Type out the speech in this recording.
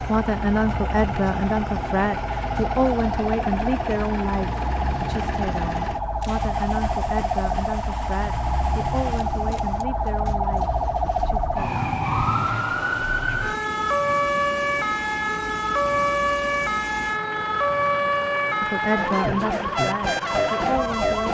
Mother and Uncle Edgar and Uncle Fred, they all went away and lived their own lives, but she stayed on. Mother and Uncle Edgar and Uncle Fred, they all went away and lived their own lives, but she stayed on. Uncle Edgar and Uncle Fred, they all went away